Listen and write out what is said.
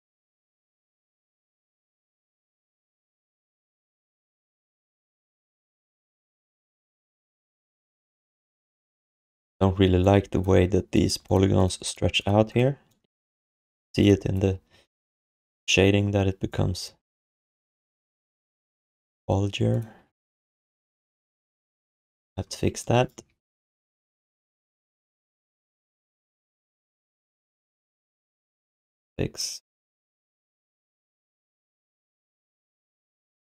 Don't really like the way that these polygons stretch out here. See it in the shading that it becomes bulgier. Have to fix that. Fix.